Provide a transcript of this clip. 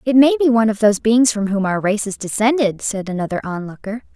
"It may be one of those beings from whom our race is descended," said another onlooker.